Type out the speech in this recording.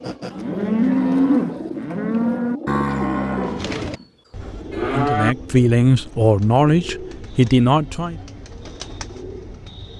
intellect, feelings, or knowledge. He did not try.